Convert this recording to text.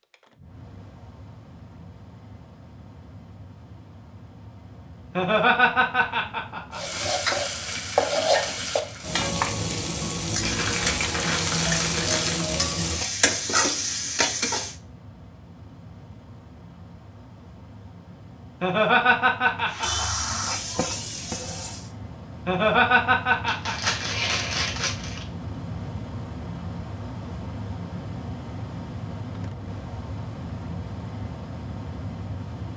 (no speech)